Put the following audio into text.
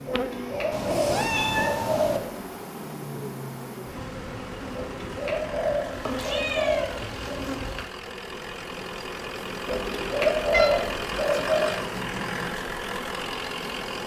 (no speech)